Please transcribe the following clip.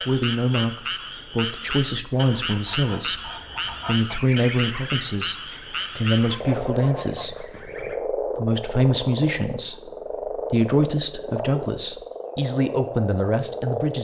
Worthy nomarch brought the choicest wines from the cellars. From the 3 neighbouring provinces came the most beautiful dancers, the most famous musicians, the adroitest of jugglers. Easily opened than the rest, and the bridges